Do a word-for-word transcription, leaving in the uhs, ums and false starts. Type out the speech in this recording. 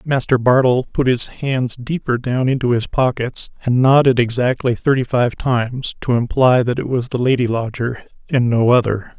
Master Bartle put his hands deeper down into his pockets and nodded exactly thirty-five times to imply that it was the lady lodger and no other.